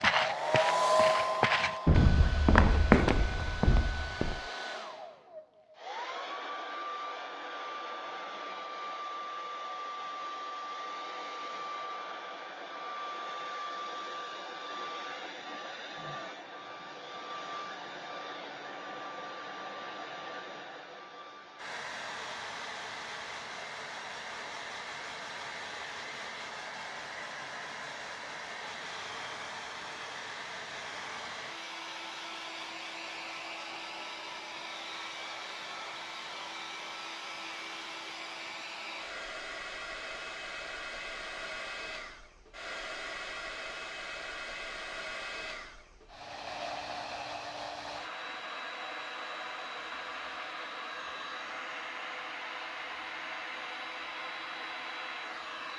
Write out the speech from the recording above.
(no speech)